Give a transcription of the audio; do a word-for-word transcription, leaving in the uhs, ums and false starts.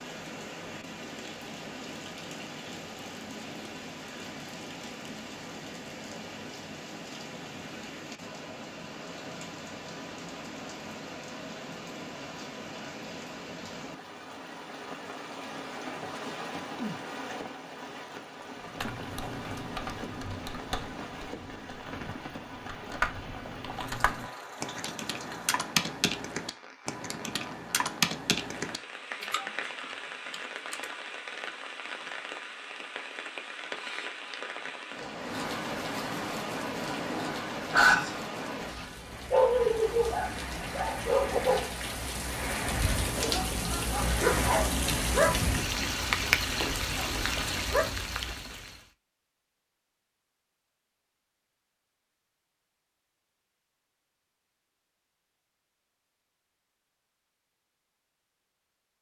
(no speech)